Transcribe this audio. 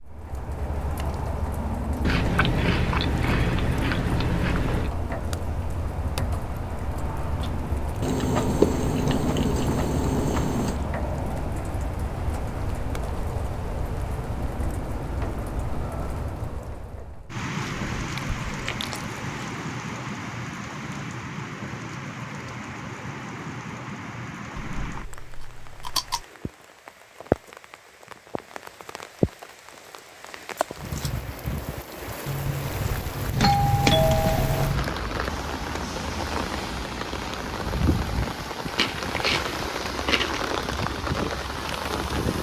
(no speech)